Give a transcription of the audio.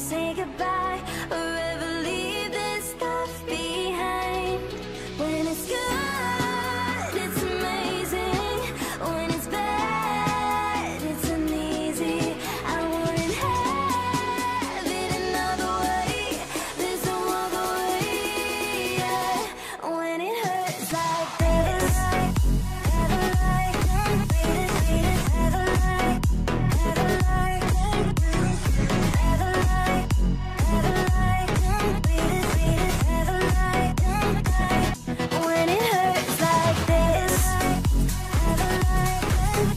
say goodbye or ever leave this stuff behind. When it's good, it's amazing. When it's bad, it's uneasy. I wouldn't have it another way. There's no other way, yeah. When it hurts like this,